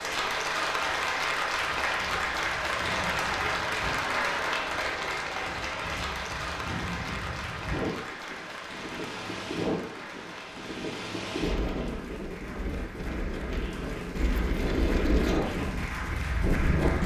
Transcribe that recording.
(no speech)